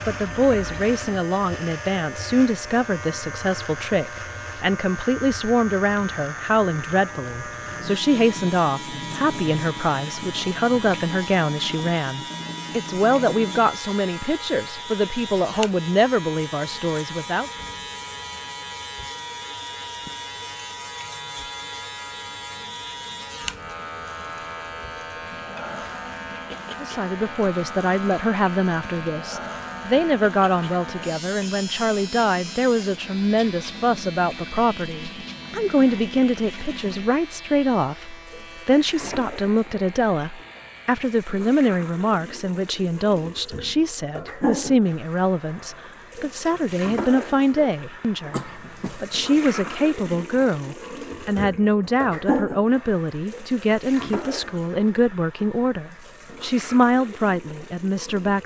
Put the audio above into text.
But the boys racing along in advance soon discovered this successful trick, and completely swarmed around her, howling dreadfully. So she hastened off, happy in her prize, which she huddled up in her gown as she ran. "It's well that we've got so many pictures, for the people at home would never believe our stories without them." I decided before this that I'd let her have them after this. They never got on well together, and when Charlie died, there was a tremendous fuss about the property. "I'm going to begin to take pictures right straight off." Then she stopped and looked at Adela. After the preliminary remarks in which he indulged, she said, with seeming irrelevance, that Saturday had been a fine day. But she was a capable girl, and had no doubt of her own ability to get and keep the school in good working order. She smiled brightly at Mr. Baxter.